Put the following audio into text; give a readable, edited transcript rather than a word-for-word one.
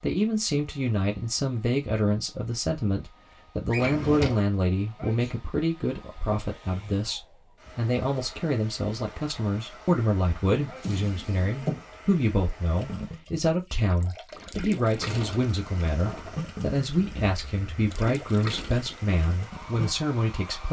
They even seem to unite in some vague utterance of the sentiment that the landlord and landlady will make a pretty good profit out of this, and they almost carry themselves like customers. Mortimer Lightwood, resumes Veneering, whom you both know, is out of town, but he writes in his whimsical manner that as we ask him to be bridegroom's best man when the ceremony takes place,